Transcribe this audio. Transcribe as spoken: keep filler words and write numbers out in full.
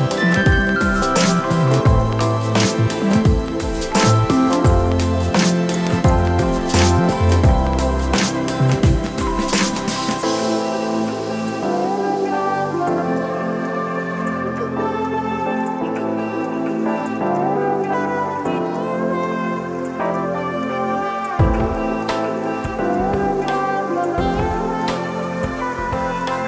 (no speech)